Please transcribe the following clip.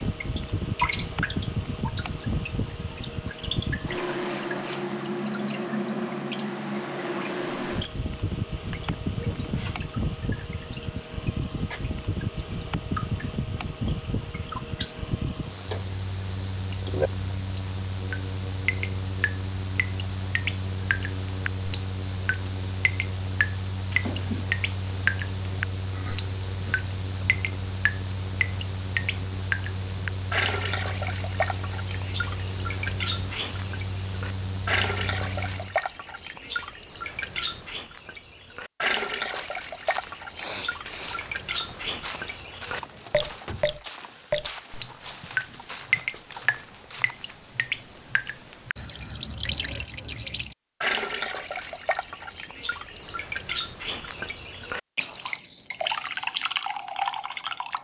(no speech)